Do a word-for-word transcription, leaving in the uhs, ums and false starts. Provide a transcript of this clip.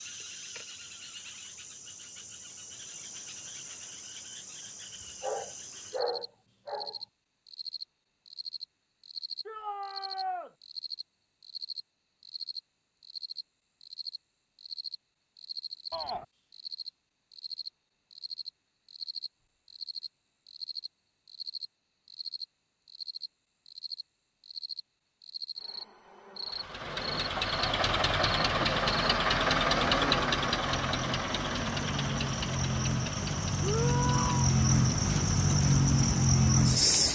(no speech)